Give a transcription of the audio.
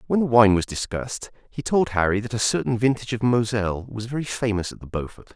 When the wine was discussed, he told Harry that a certain vintage of Moselle was very famous at the Beaufort.